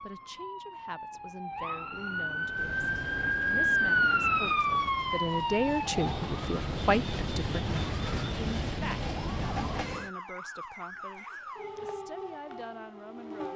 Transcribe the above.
But a change of habits was invariably known to us. Miss Mapp was hopeful that in a day or two he would feel quite a different man. In fact, in a burst of confidence, the study I've done on Roman roads